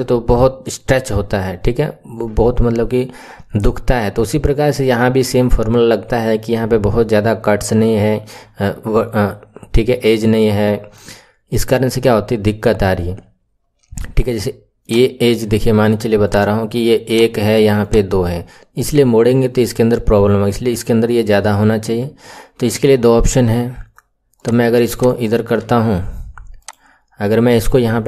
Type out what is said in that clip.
तो बहुत स्ट्रेच होता है, ठीक है, बहुत मतलब कि दुखता है। तो उसी प्रकार से यहाँ भी सेम फॉर्मूला लगता है कि यहाँ पे बहुत ज़्यादा कट्स नहीं है, ठीक है, एज नहीं है, इस कारण से क्या होती है, दिक्कत आ रही है, ठीक है। जैसे ये एज देखिए, मान चलिए बता रहा हूँ कि ये 1 है, यहाँ पे 2 है, इसलिए मोड़ेंगे तो इसके अंदर प्रॉब्लम है, इसलिए इसके अंदर ये ज़्यादा होना चाहिए। तो इसके लिए 2 ऑप्शन है। तो मैं अगर इसको इधर करता हूँ, अगर मैं इसको यहाँ पे